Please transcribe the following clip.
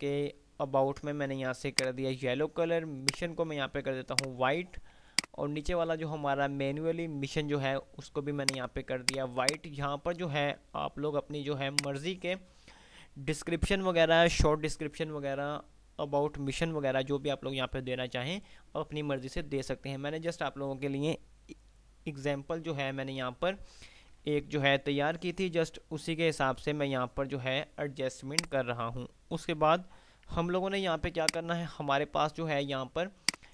के अबाउट में मैंने यहाँ से कर दिया येलो कलर, मिशन को मैं यहाँ पे कर देता हूँ वाइट, और नीचे वाला जो हमारा मैन्युअली मिशन जो है उसको भी मैंने यहाँ पे कर दिया वाइट। यहाँ पर जो है आप लोग अपनी जो है मर्ज़ी के डिस्क्रिप्शन वगैरह, शॉर्ट डिस्क्रिप्शन वगैरह, अबाउट मिशन वगैरह जो भी आप लोग यहाँ पे देना चाहें अपनी मर्ज़ी से दे सकते हैं। मैंने जस्ट आप लोगों के लिए एग्जाम्पल जो है मैंने यहाँ पर एक जो है तैयार की थी, जस्ट उसी के हिसाब से मैं यहाँ पर जो है एडजस्टमेंट कर रहा हूँ। उसके बाद हम लोगों ने यहाँ पे क्या करना है, हमारे पास जो है यहाँ पर